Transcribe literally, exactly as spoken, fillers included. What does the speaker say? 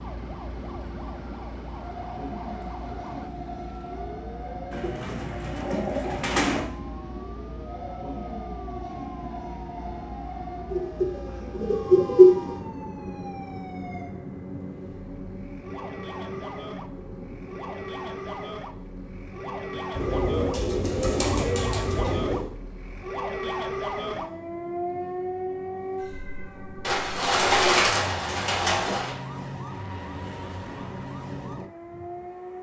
(no speech)